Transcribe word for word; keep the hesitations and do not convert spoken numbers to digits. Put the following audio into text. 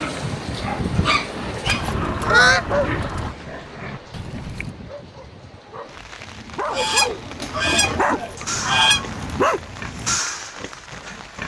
(no speech)